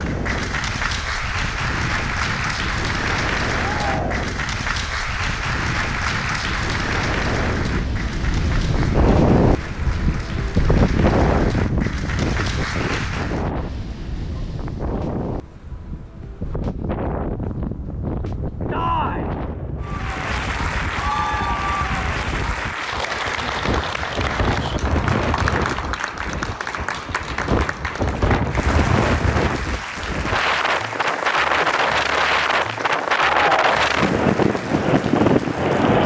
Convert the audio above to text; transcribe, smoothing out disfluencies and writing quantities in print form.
(no speech)